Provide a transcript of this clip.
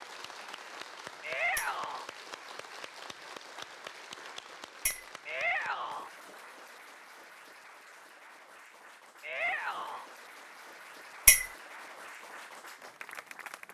(no speech)